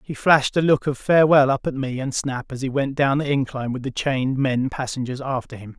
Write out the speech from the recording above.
He flashed a look of farewell up at me and Snap as he went down the incline with the chained men passengers after him.